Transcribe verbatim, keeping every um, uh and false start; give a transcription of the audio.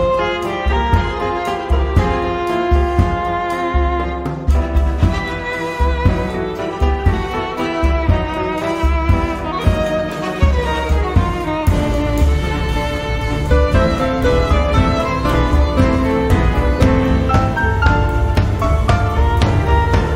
(no speech)